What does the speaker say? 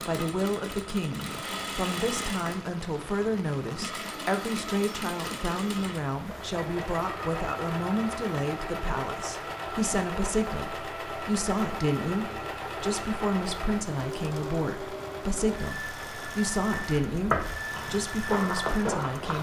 by the will of the king. From this time until further notice, every stray child found in the realm shall be brought without a moment's delay to the palace." He sent up a signal. You saw it, didn't you? Just before Miss Prince and I came aboard. A signal. You saw it, didn't you? Just before Miss Prince and I came